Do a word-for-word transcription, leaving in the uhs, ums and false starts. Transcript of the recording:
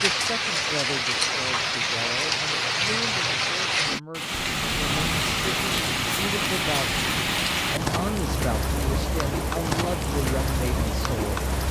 The second brother describes the yellow, and it flew into the forest and emerged from a beautiful balcony. And on this balcony was standing a lovely young maiden soul,